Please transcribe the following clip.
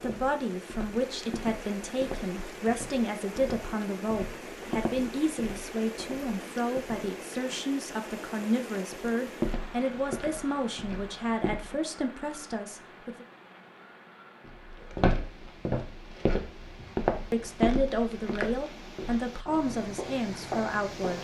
The body from which it had been taken, resting as it did upon the rope, had been easily swayed to and fro by the exertions of the carnivorous bird, and it was this motion which had at first impressed us with extended over the rail, and the palms of his hands fell outward.